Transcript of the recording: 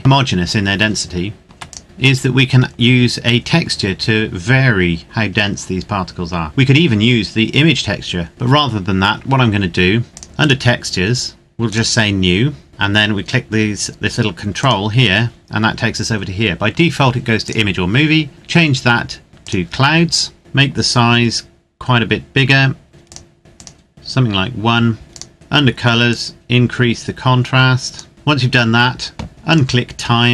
homogeneous in their density is that we can use a texture to vary how dense these particles are. We could even use the image texture, but rather than that, what I'm going to do, under textures, we'll just say new, and then we click this little control here, and that takes us over to here. By default it goes to image or movie. Change that to clouds, make the size quite a bit bigger, something like 1. Under colors, increase the contrast. Once you've done that, unclick time